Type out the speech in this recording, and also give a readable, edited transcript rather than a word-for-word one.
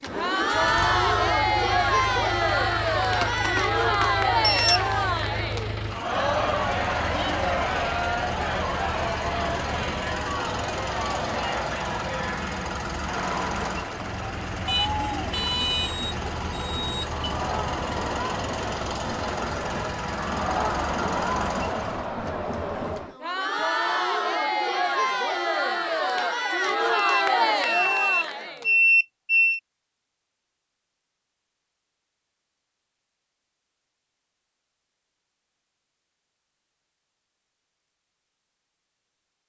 (no speech)